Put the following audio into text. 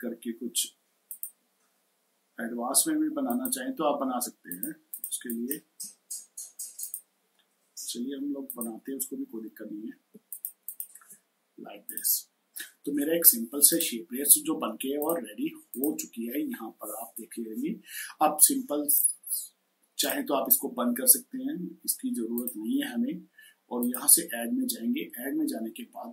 करके कुछ एडवांस में भी बनाना चाहें तो आप बना सकते हैं। उसके लिए चलिए हम लोग बनाते हैं, उसको भी कोई दिक्कत नहीं है। Like this. तो मेरा एक सिंपल से शेपलेस जो बनके और रेडी हो चुकी है, यहाँ पर आप देख लेंगे। अब सिंपल चाहे तो आप इसको बंद कर सकते हैं, इसकी जरूरत नहीं है हमें। और यहाँ से ऐड में जाएंगे, ऐड में जाने के बाद